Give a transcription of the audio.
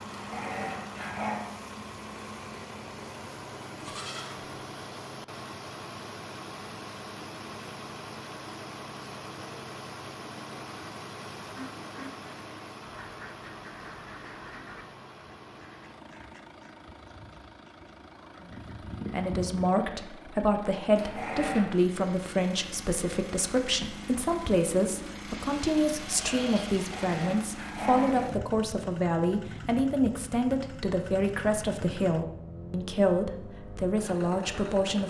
And it is marked about the head differently from the French specific description. In some places, a continuous stream of these fragments followed up the course of a valley and even extended to the very crest of the hill. In Kild, there is a large proportion of